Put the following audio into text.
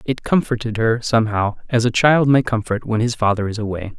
It comforted her somehow, as a child may comfort when his father is away.